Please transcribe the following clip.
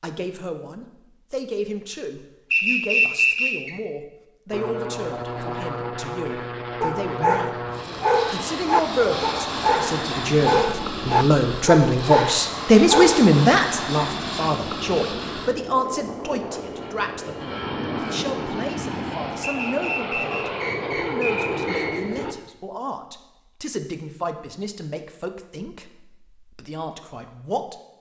I gave her 1. They gave him 2. You gave us 3 or more. They all returned from him to you, though they were mine. Consider your verdict, he said to the jury, in a low, trembling voice. There is wisdom in that, laughed the father, short. But the aunt said doity and drags the boy. He shall play, said the father, some noble part. Who knows what it may be in letters or art? 'Tis a dignified business to make folk think. But the aunt cried, What?